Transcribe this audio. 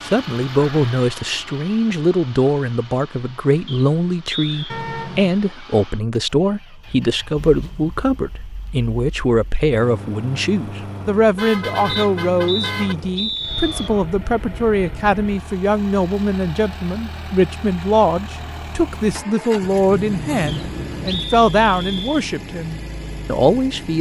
Suddenly, Bobo noticed a strange little door in the bark of a great lonely tree, and, opening this door, he discovered a little cupboard, in which were a pair of wooden shoes. The Reverend Otto Rose, V.D., principal of the Preparatory Academy for Young Noblemen and Gentlemen, Richmond Lodge, took this little lord in hand, and fell down and worshipped him. Always feel